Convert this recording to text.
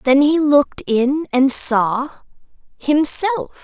Then he looked in and saw himself.